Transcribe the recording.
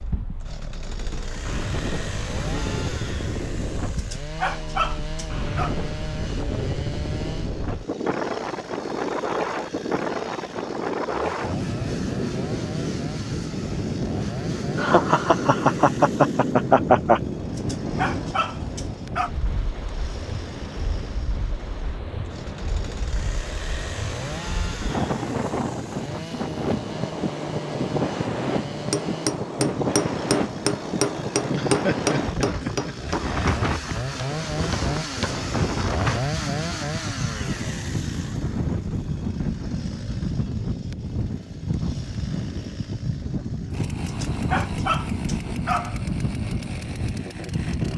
(no speech)